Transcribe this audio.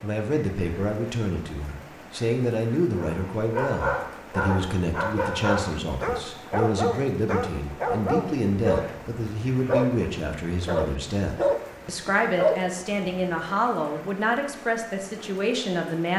When I read the paper, I returned it to her, saying that I knew the writer quite well, that he was connected with the Chancellor's office, known as a great libertine, and deeply in debt, but that he would be rich after his mother's death. Describe it as standing in a hollow would not express the situation of the man